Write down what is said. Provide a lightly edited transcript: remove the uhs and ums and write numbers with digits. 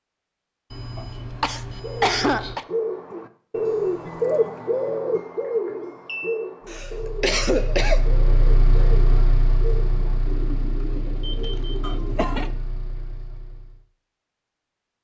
(no speech)